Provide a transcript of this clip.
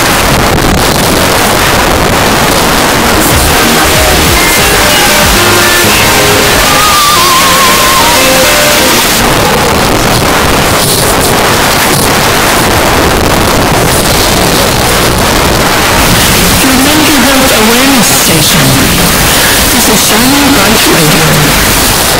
Awareness Station. This is Shining Bright Radio.